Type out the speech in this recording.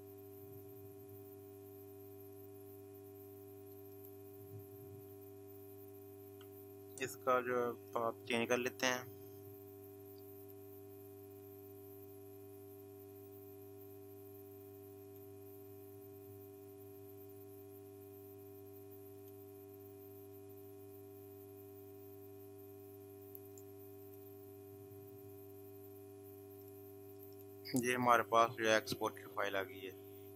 इसका जो path change कर लेते हैं। ये हमारे पास जो एक्सपोर्ट की फाइल आ गई है।